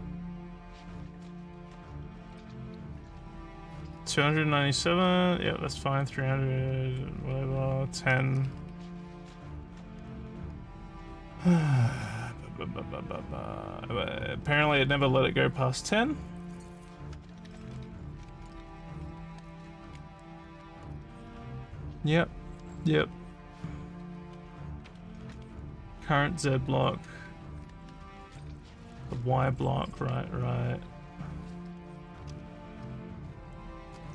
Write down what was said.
$297. Yeah, that's fine. 300. Whatever. 10. Apparently, it never let it go past 10. Yep. Yep. Current Z block. The Y block, right.